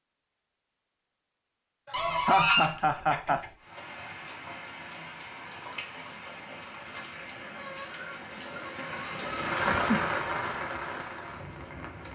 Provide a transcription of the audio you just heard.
(no speech)